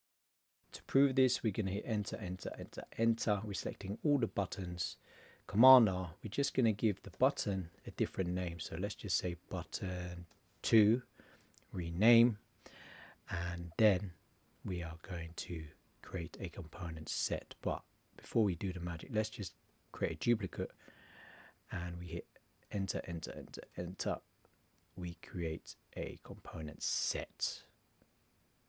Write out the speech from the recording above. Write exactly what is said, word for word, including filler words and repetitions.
To prove this, we're going to hit enter, enter, enter, enter. We're selecting all the buttons. Command R, we're just going to give the button a different name. So let's just say button two, rename, and then we are going to create a component set. But before we do the magic, let's just create a duplicate, and we hit enter, enter, enter, enter. We create a component set.